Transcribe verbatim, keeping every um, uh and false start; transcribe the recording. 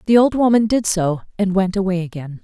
The old woman did so and went away again.